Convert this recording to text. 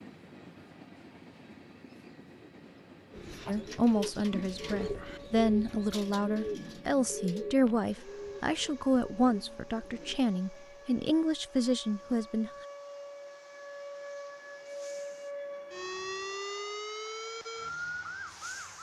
Almost under his breath. Then, a little louder, "Elsie, dear wife, I shall go at once for Dr. Channing, an English physician who has been..."